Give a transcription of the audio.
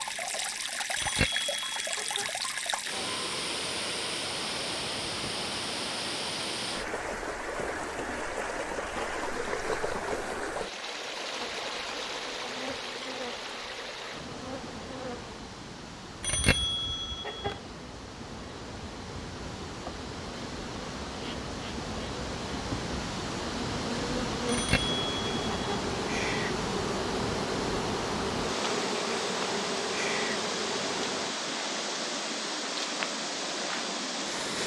(no speech)